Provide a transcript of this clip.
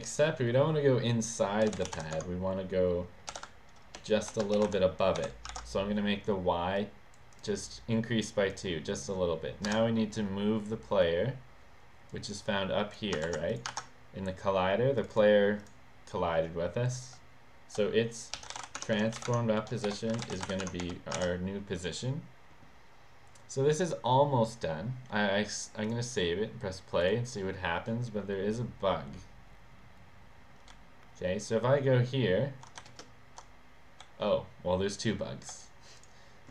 Except we don't want to go inside the pad. We want to go just a little bit above it. So I'm going to make the Y just increase by 2, just a little bit. Now we need to move the player, which is found up here, right? In the collider, the player collided with us. So its transformed up position is going to be our new position. So this is almost done. I'm going to save it, press play, and see what happens, but there is a bug. Okay, so if I go here, oh, well there's 2 bugs.